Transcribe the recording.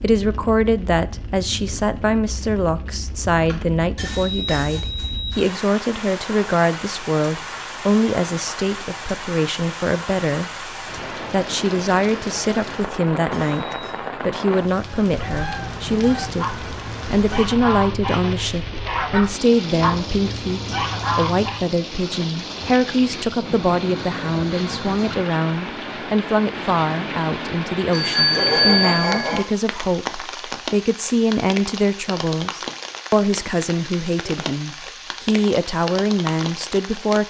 It is recorded that, as she sat by Mr. Locke's side the night before he died, he exhorted her to regard this world only as a state of preparation for a better, that she desired to sit up with him that night, but he would not permit her. She loosed it, and the pigeon alighted on the ship, and stayed there on pink feet, a white-feathered pigeon. Heracles took up the body of the hound and swung it around, and flung it far out into the ocean. And now, because of hope, they could see an end to their troubles. For his cousin who hated him, he, a towering man, stood before a